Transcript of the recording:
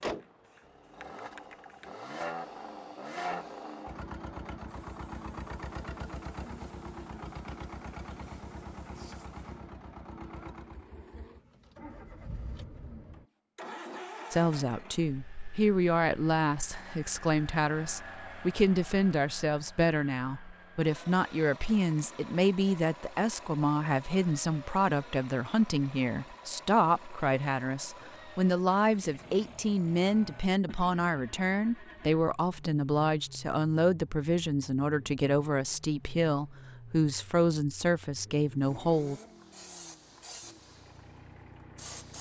Selves out too. "Here we are at last," exclaimed Hatteras. "We can defend ourselves better now. But if not Europeans, it may be that the Esquimaux have hidden some product of their hunting here." "Stop!" cried Hatteras. "When the lives of 18 men depend upon our return!" They were often obliged to unload the provisions in order to get over a steep hill, whose frozen surface gave no hold.